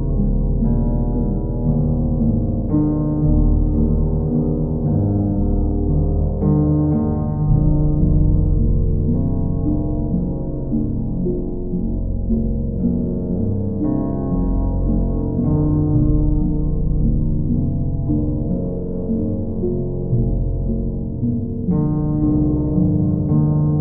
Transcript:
(no speech)